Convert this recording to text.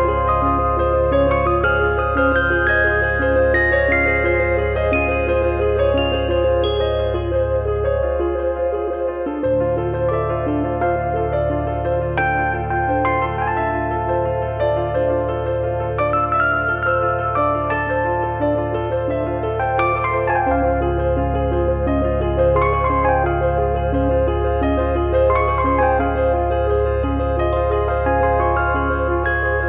(no speech)